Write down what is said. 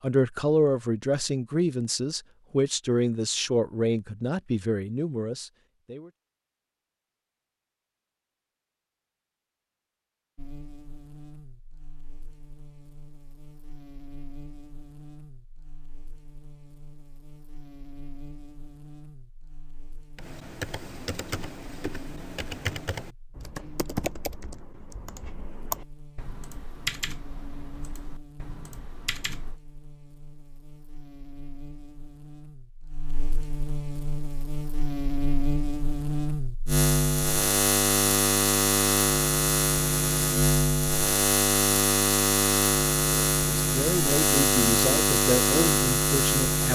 under color of redressing grievances, which during this short reign could not be very numerous, they were